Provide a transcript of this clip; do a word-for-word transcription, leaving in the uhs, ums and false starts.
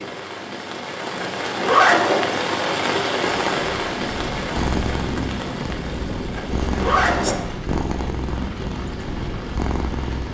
(no speech)